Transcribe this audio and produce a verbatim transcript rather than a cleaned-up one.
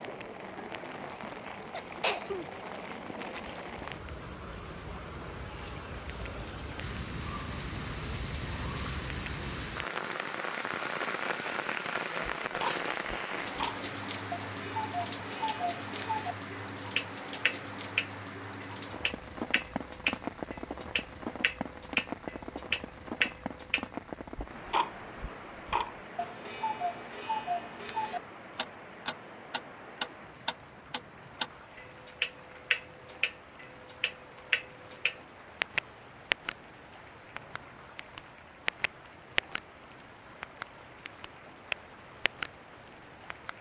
(no speech)